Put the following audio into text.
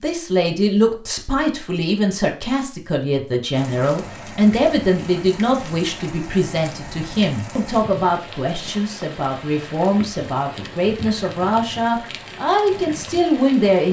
This lady looked spitefully, even sarcastically at the general, and evidently did not wish to be presented to him. We'll talk about questions, about reforms, about the greatness of Russia. You can still win there